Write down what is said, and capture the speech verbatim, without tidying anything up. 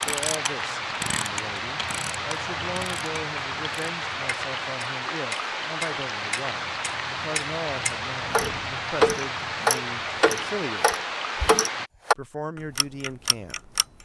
for all this, the lady. I should long ago have revenged myself on him if, and I don't know why, the Cardinal had not requested me to conciliate. Perform your duty in camp.